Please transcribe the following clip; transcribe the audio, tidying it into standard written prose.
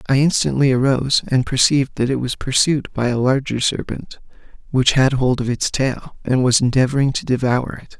I instantly arose and perceived that it was pursued by a larger serpent, which had hold of its tail and was endeavoring to devour it.